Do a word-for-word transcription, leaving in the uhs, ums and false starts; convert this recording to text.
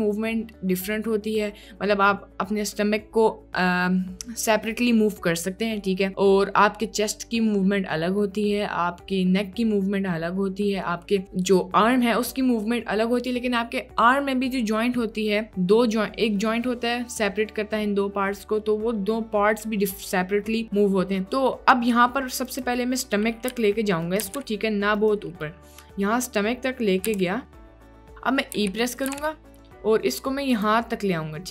Movement different होती है, मतलब आप अपने स्टमक को सेपरेटली मूव कर सकते हैं, ठीक है। और आपके चेस्ट की मूवमेंट अलग होती है, आपकी नेक की मूवमेंट अलग होती है, आपके जो आर्म है उसकी मूवमेंट अलग होती है। लेकिन आपके आर्म में भी जो जॉइंट होती है, दो जॉइंट, एक जॉइंट होता है सेपरेट करता है इन दो पार्ट्स को, तो वो दो पार्ट्स भी सेपरेटली मूव होते हैं। तो अब यहाँ पर सबसे पहले मैं स्टमक तक लेके जाऊंगा इसको, ठीक है, ना बहुत ऊपर, यहाँ स्टमक तक लेके गया। अब मैं ई प्रेस करूंगा और इसको मैं यहाँ तक ले आऊंगा,